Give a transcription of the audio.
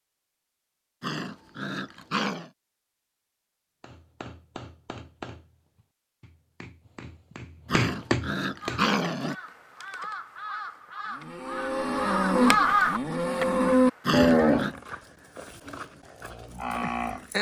(no speech)